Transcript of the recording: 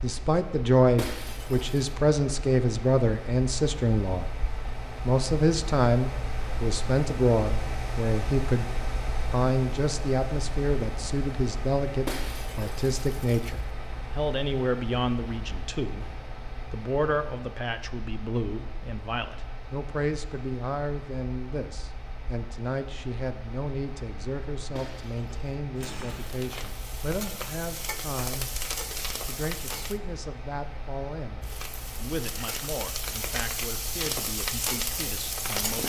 Despite the joy which his presence gave his brother and sister-in-law, most of his time was spent abroad, where he could find just the atmosphere that suited his delicate, artistic nature. Held anywhere beyond the Region 2, the border of the patch would be blue and violet. No praise could be higher than this, and tonight she had no need to exert herself to maintain this reputation. Let him have time to drink the sweetness of that all in. And with it much more, in fact what appeared to be a complete treatise on